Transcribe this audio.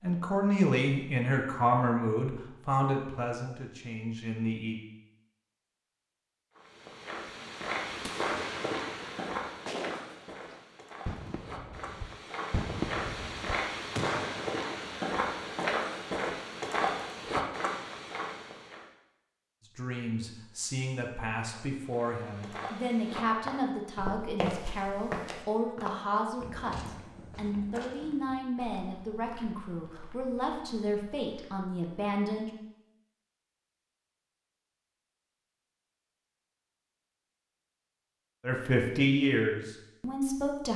And Cornelie, in her calmer mood, found it pleasant to change in the evening. Dreams, seeing the past before him. Then the captain of the tug in his peril ordered the hawser cut, and 39 men of the wrecking crew were left to their fate on the abandoned for 50 years. One spoke to